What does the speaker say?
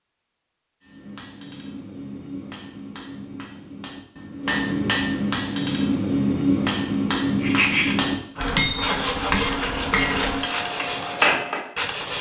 (no speech)